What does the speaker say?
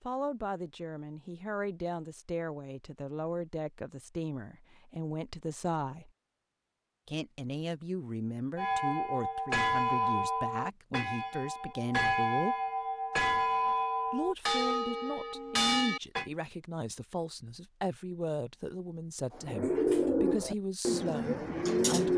Followed by the German, he hurried down the stairway to the lower deck of the steamer and went to the side. Can't any of you remember 200 or 300 years back when he first began to rule? Lord Fawn did not immediately recognise the falseness of every word that the woman said to him, because he was slow and